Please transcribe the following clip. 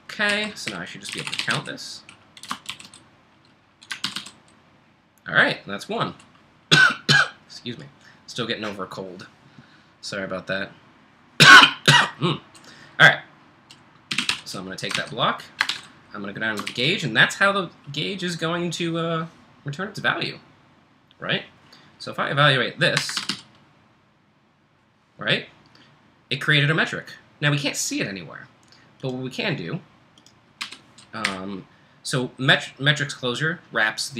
Okay, so now I should just be able to count this. Alright, that's 1. Excuse me. Still getting over a cold. Sorry about that. Alright. So I'm going to take that block. I'm going to go down to the gauge, and that's how the gauge is going to return its value. Right? So if I evaluate this, right, it created a metric. Now we can't see it anywhere, but what we can do, so metrics closure wraps